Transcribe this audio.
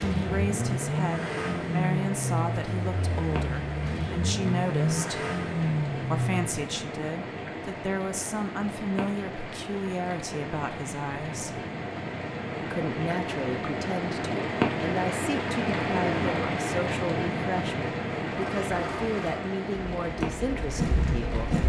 When he raised his head, Marian saw that he looked older, and she noticed, or fancied she did, that there was some unfamiliar peculiarity about his eyes. I couldn't naturally pretend to, and I seek to deprive him of social refreshment because I fear that meeting more disinterested people